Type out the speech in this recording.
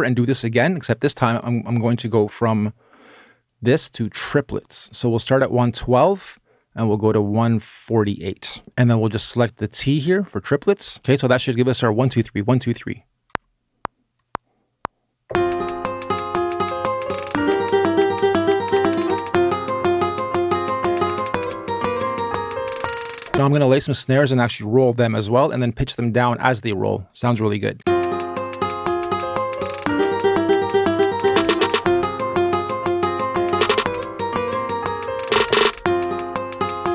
and do this again, except this time I'm going to go from this to triplets. So we'll start at 112 and we'll go to 148. And then we'll just select the T here for triplets. Okay, so that should give us our 1, 2, 3, 1, 2, 3. Now I'm going to lay some snares and actually roll them as well, and then pitch them down as they roll. Sounds really good.